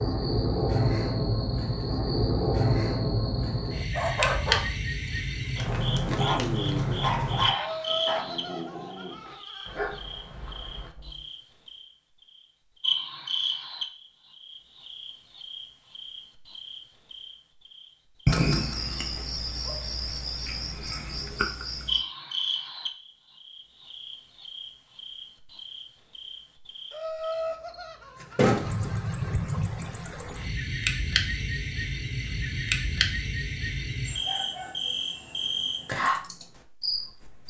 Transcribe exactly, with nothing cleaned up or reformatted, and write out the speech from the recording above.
(no speech)